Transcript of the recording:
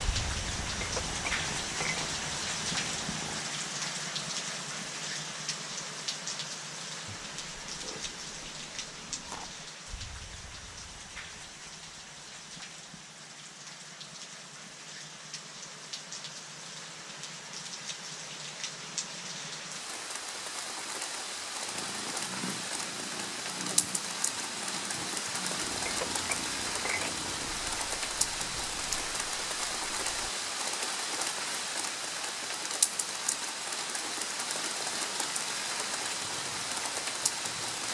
(no speech)